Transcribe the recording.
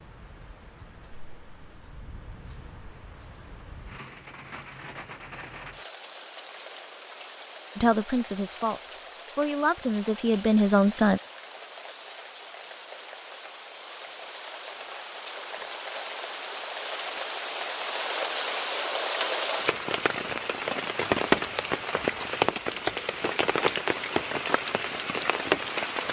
Tell the prince of his faults, for he loved him as if he had been his own son.